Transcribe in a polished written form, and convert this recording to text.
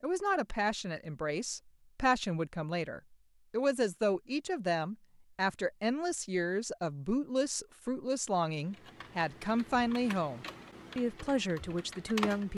It was not a passionate embrace. Passion would come later. It was as though each of them, after endless years of bootless, fruitless longing, had come finally home. Be of pleasure to which the two young people